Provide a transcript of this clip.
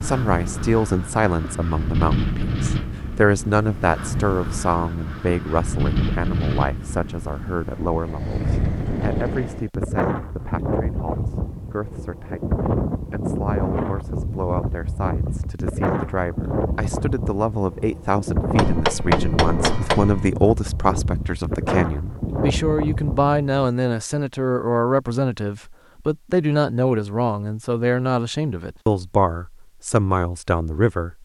Sunrise steals in silence among the mountain peaks. There is none of that stir of song and vague rustling of animal life such as are heard at lower levels. At every steep ascent, the pack train halts, girths are tightened, and sly old horses blow out their sides to deceive the driver. I stood at the level of 8,000 feet in this region once with one of the oldest prospectors of the canyon. Be sure you can buy now and then a senator or a representative, but they do not know it is wrong, and so they are not ashamed of it. Bill's Bar, some miles down the river,